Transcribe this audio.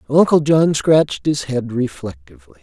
Uncle John scratched his head reflectively.